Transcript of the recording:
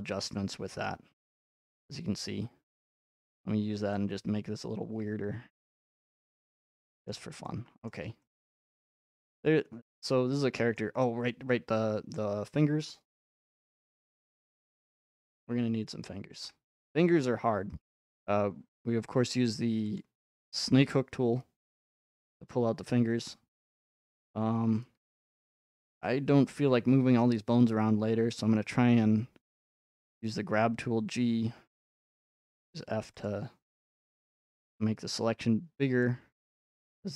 adjustments with that, as you can see. Let me use that and just make this a little weirder, just for fun. Okay. There. So this is a character. Oh, right. The fingers. We're gonna need some fingers. Fingers are hard. We of course use the snake hook tool to pull out the fingers. I don't feel like moving all these bones around later, so I'm gonna try and use the grab tool G. Use F to make the selection bigger.